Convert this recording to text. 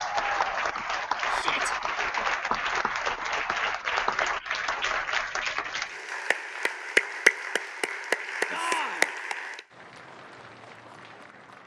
Shit.